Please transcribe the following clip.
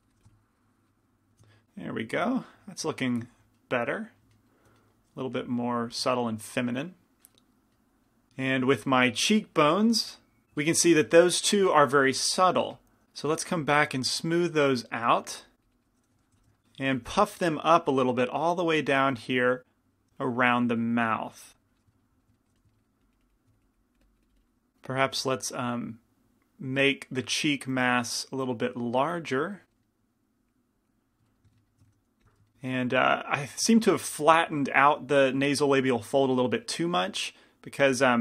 There we go. That's looking better. A little bit more subtle and feminine. And with my cheekbones, we can see that those two are very subtle. So let's come back and smooth those out and puff them up a little bit all the way down here around the mouth. Perhaps let's make the cheek mass a little bit larger. And I seem to have flattened out the nasolabial fold a little bit too much because